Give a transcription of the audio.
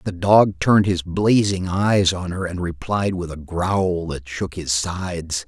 The dog turned his blazing eyes on her and replied with a growl that shook his sides.